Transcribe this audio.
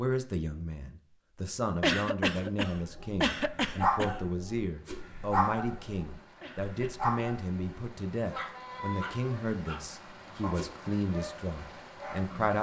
"Where is the young man, the son of yonder magnanimous king?" And quoth the Wazir, "O mighty King, thou didst command him be put to death." When the King heard this, he was clean distraught and cried out